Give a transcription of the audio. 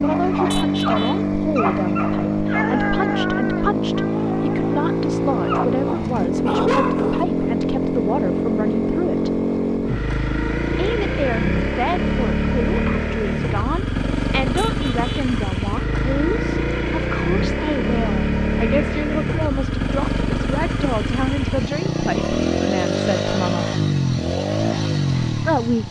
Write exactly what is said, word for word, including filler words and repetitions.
Although he punched a long hole down the pipe, and punched and punched, he could not dislodge whatever it was which plugged the pipe and kept the water from running through it. Ain't it there instead for a clue after he's gone? And don't you reckon they'll want clues? Of course they will. I guess your little girl must have dropped this rag doll down into the drain pipe, the man said to Mama. But we